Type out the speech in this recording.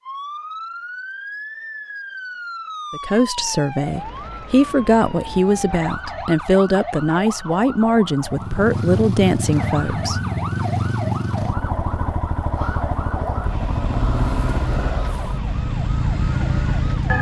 The Coast Survey. He forgot what he was about and filled up the nice white margins with pert little dancing folks.